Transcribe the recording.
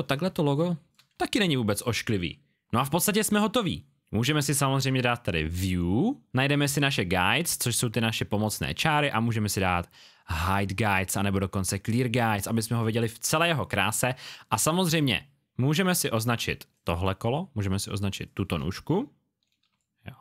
takhle to logo taky není vůbec ošklivý. No a v podstatě jsme hotoví. Můžeme si samozřejmě dát tady view, najdeme si naše guides, což jsou ty naše pomocné čáry a můžeme si dát hide guides, anebo dokonce clear guides, aby jsme ho viděli v celé jeho kráse. A samozřejmě můžeme si označit tohle kolo, můžeme si označit tuto nůžku. Jo,